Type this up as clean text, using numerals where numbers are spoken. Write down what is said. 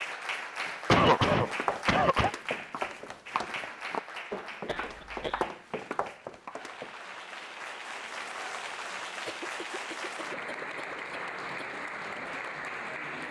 (no speech)